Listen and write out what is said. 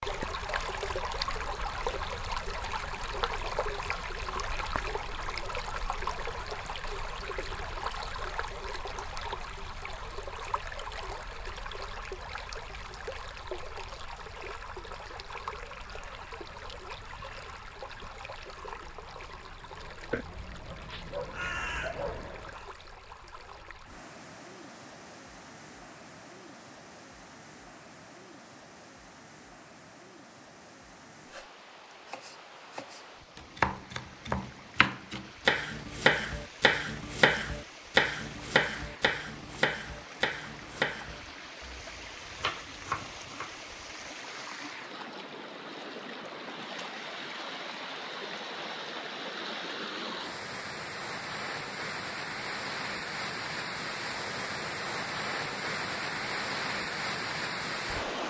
(no speech)